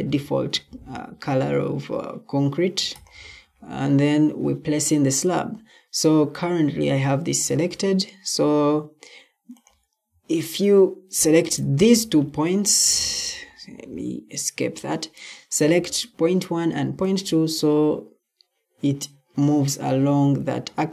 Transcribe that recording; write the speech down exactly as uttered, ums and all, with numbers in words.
default uh, color of uh, concrete, and then we place in the slab. So currently I have this selected. So if you select these two points, let me escape that, select point one and point two, so it moves along that axis.